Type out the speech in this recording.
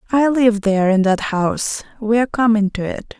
I live there in that house. We're coming to it.